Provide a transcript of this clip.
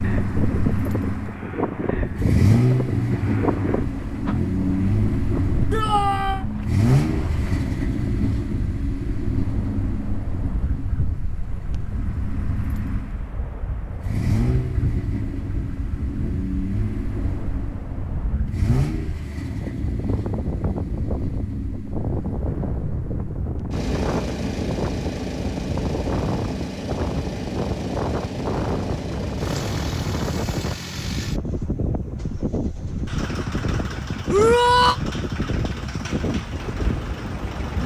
(no speech)